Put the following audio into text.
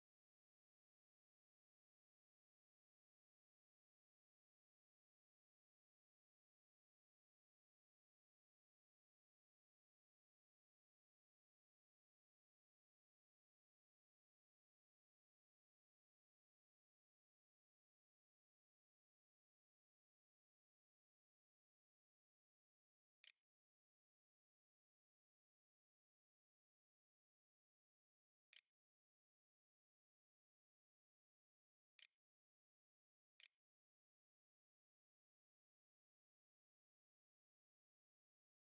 (no speech)